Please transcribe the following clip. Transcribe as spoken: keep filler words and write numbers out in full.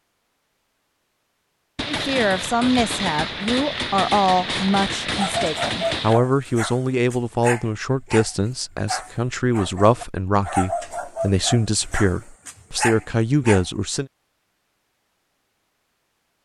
Fear of some mishap, you are all much mistaken. However, he was only able to follow them a short distance, as the country was rough and rocky, and they soon disappeared. They are cayugas or sin